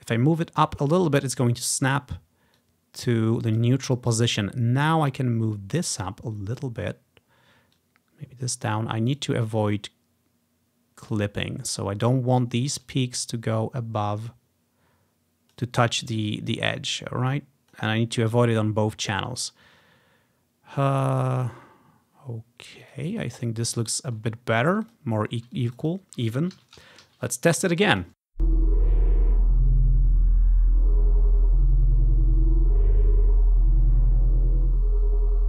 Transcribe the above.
If I move it up a little bit, it's going to snap to the neutral position. Now I can move this up a little bit. Maybe this down. I need to avoid clipping. So I don't want these peaks to go above, to touch the edge, all right? And I need to avoid it on both channels. Okay, I think this looks a bit better, more equal, even. Let's test it again.